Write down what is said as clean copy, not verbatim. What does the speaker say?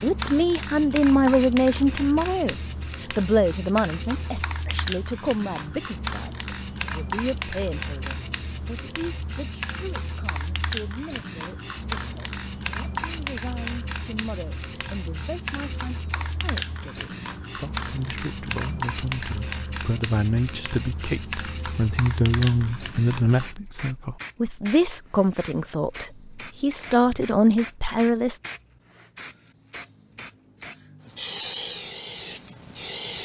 Let me hand in my resignation tomorrow. The blow to the management, especially to Comrade Bickenstaff, would be a painful one. But if the truth comes to administer it swiftly, let me resign tomorrow and devote my time to quiet study. But indestructible will come to, bred by nature to be kicked when things go wrong in the domestic circle. With this comforting thought, he started on his perilous